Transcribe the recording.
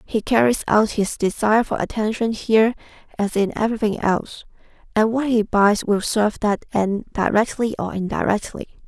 He carries out his desire for attention here as in everything else, and what he buys will serve that end directly or indirectly.